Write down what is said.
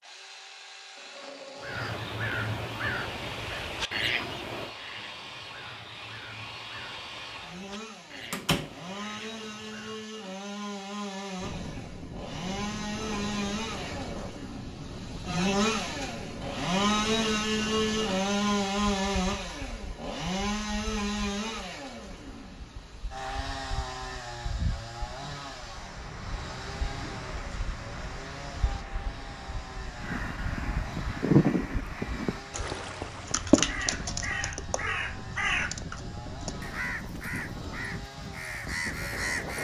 (no speech)